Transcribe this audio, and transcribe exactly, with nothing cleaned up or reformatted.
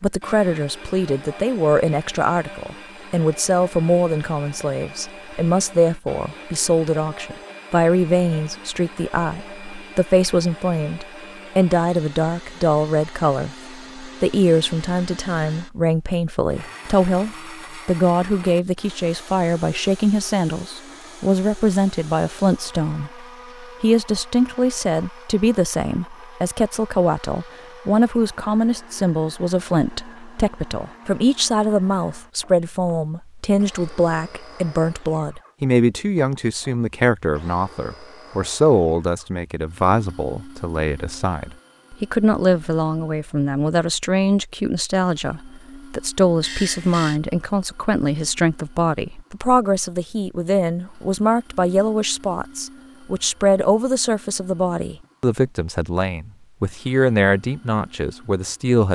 but the creditors pleaded that they were an extra article and would sell for more than common slaves, and must therefore be sold at auction. Fiery veins streaked the eye, the face was inflamed, and dyed of a dark, dull red color. The ears from time to time rang painfully. Tohil, the god who gave the Quiches fire by shaking his sandals, was represented by a flint stone. He is distinctly said to be the same as Quetzalcoatl, one of whose commonest symbols was a flint, Tecpatl. From each side of the mouth spread foam, tinged with black and burnt blood. He may be too young to assume the character of an author, or so old as to make it advisable to lay it aside. He could not live for long away from them without a strange, cute nostalgia that stole his peace of mind and consequently his strength of body. The progress of the heat within was marked by yellowish spots, which spread over the surface of the body. The victims had lain, with here and there deep notches where the steel had